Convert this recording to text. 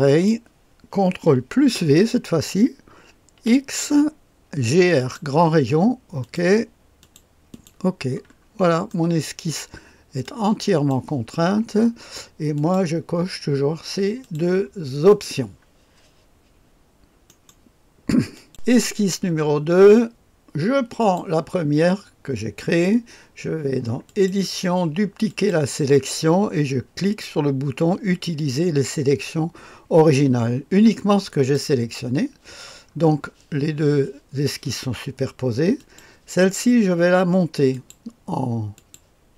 Pareil, CTRL plus V cette fois-ci, X, GR, grand rayon, OK, OK. Voilà, mon esquisse est entièrement contrainte et moi je coche toujours ces deux options. Esquisse numéro 2, je prends la première que j'ai créée, je vais dans édition, dupliquer la sélection et je clique sur le bouton utiliser les sélections originales, uniquement ce que j'ai sélectionné. Donc les deux esquisses sont superposées. Celle-ci je vais la monter en